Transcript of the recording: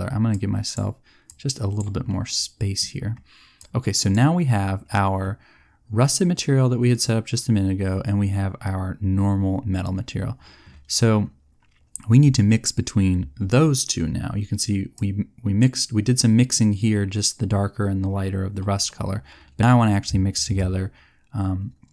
I'm going to give myself just a little bit more space here. Okay, so now we have our rusted material that we had set up just a minute ago, and we have our normal metal material. So we need to mix between those two now. You can see we did some mixing here, just the darker and the lighter of the rust color. But now I want to actually mix together